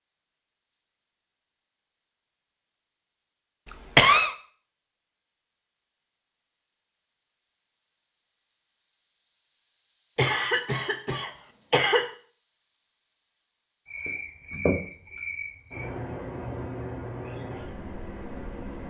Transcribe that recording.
(no speech)